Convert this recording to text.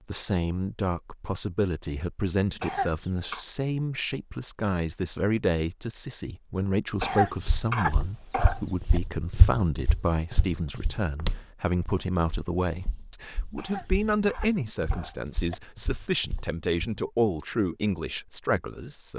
The same dark possibility had presented itself in the same shapeless guise this very day to Sissy when Rachel spoke of someone who would be confounded by Stephen's return, having put him out of the way. Would have been under any circumstances sufficient temptation to all true English stragglers,